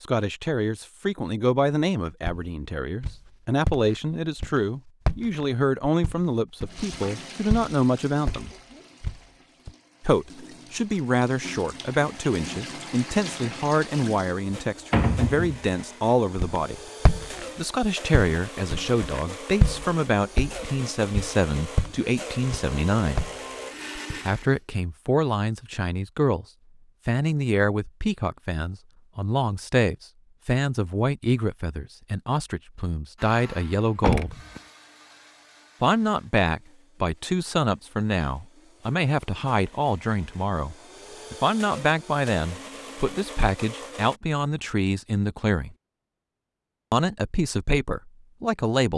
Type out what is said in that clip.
Scottish Terriers frequently go by the name of Aberdeen Terriers, an appellation, it is true, usually heard only from the lips of people who do not know much about them. Coat should be rather short, about 2 inches, intensely hard and wiry in texture, and very dense all over the body. The Scottish Terrier, as a show dog, dates from about 1877 to 1879. After it came 4 lines of Chinese girls, fanning the air with peacock fans on long staves. Fans of white egret feathers and ostrich plumes dyed a yellow gold. If I'm not back by 2 sunups from now, I may have to hide all during tomorrow. If I'm not back by then, put this package out beyond the trees in the clearing. On it a piece of paper, like a label.